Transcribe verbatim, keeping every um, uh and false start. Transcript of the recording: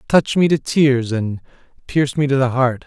touch me to tears and pierce me to the heart.